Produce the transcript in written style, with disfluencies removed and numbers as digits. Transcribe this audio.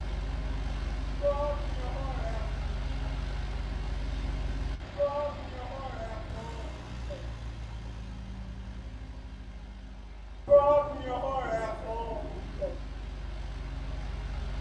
(no speech)